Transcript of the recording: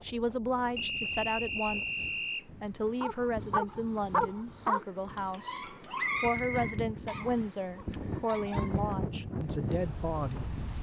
she was obliged to set out at once, and to leave her residence in London, Hunkerville House, for her residence at Windsor, Corleone Lodge. "It's a dead body.